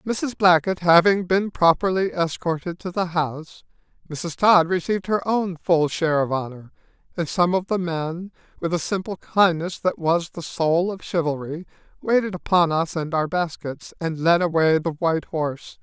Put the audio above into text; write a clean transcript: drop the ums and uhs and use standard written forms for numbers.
Mrs. Blackett having been properly escorted to the house, Mrs. Todd received her own full share of honor, and some of the men, with a simple kindness that was the soul of chivalry, waited upon us and our baskets, and led away the white horse.